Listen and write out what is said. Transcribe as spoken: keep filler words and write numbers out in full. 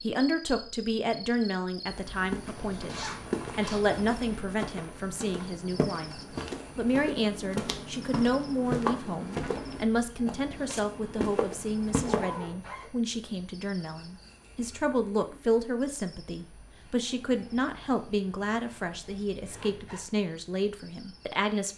He undertook to be at Durnmelling at the time appointed, and to let nothing prevent him from seeing his new client. But Mary answered she could no more leave home, and must content herself with the hope of seeing Missus Redmain when she came to Durnmelling. His troubled look filled her with sympathy, but she could not help being glad afresh that he had escaped the snares laid for him. But Agnes